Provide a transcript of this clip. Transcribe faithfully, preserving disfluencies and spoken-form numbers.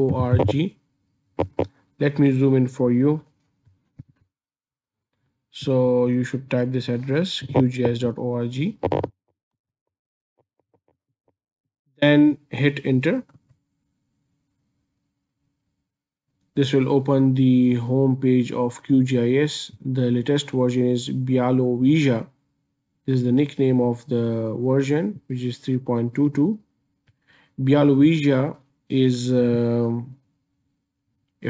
org. Let me zoom in for you. So you should type this address, q g s dot org. Then hit enter. This will open the home page of Q G I S. The latest version is Bialovizha. This is the nickname of the version, which is three point two two. Bialovizha is uh, a